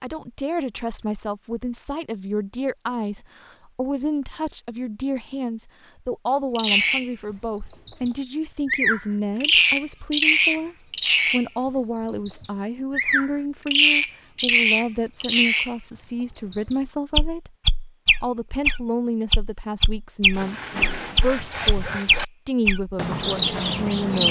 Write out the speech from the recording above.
I don't dare to trust myself within sight of your dear eyes, or within touch of your dear hands, though all the while I'm hungry for both." "And did you think it was Ned I was pleading for, when all the while it was I who was hungering for you, for the love that sent me across the seas to rid myself of it?" All the pent loneliness of the past weeks and months burst forth in a stinging whip of retort during the meal.